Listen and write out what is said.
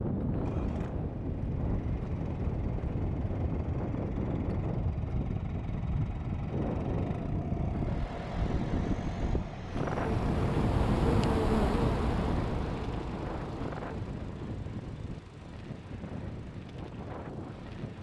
(no speech)